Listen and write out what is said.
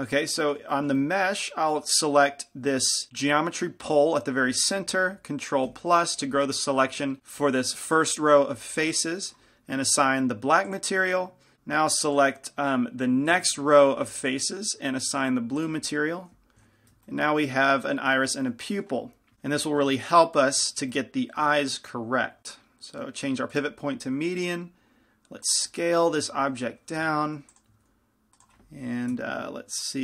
Okay, so on the mesh, I'll select this geometry pole at the very center, Control+ to grow the selection for this first row of faces, and assign the black material. Now select the next row of faces and assign the blue material. And now we have an iris and a pupil. And this will really help us to get the eyes correct. So change our pivot point to median. Let's scale this object down. And let's see.